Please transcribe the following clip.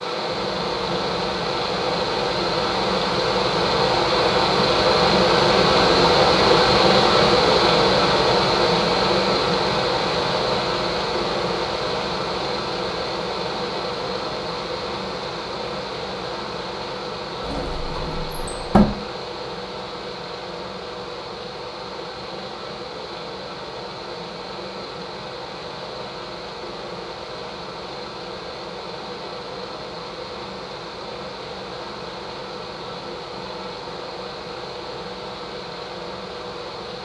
(no speech)